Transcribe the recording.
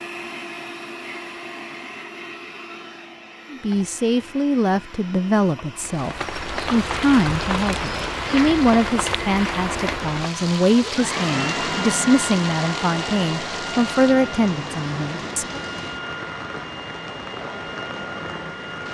be safely left to develop itself with time to help it. He made one of his fantastic bows and waved his hand, dismissing Madame Fontaine from further attendance on him.